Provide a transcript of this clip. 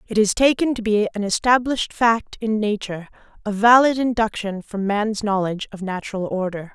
It is taken to be an established fact in nature, a valid induction from man's knowledge of natural order.